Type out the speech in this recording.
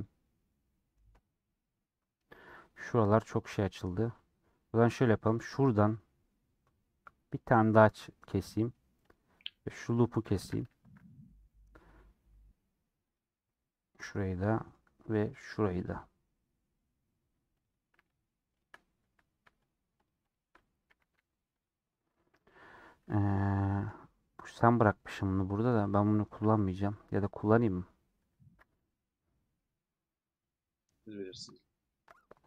Şuralar çok şey açıldı. Buradan şöyle yapalım. Şuradan bir tane daha keseyim. Ve şu loop'u keseyim. Şurayı da ve şurayı da. Sen bırakmışım bunu burada da ben bunu kullanmayacağım. Ya da kullanayım mı? Siz bilirsiniz.